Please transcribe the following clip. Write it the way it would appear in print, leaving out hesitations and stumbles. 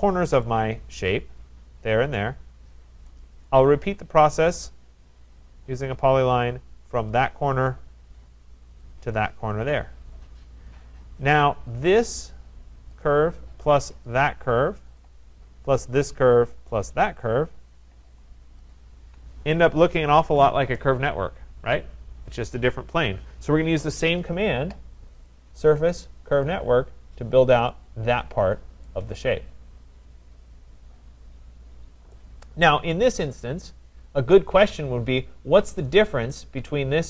corners of my shape, there and there. I'll repeat the process using a polyline from that corner to that corner there. Now, this curve plus that curve plus this curve plus that curve end up looking an awful lot like a curved network, right? It's just a different plane. So we're going to use the same command, surface curved network, to build out that part of the shape. Now, in this instance, a good question would be, what's the difference between this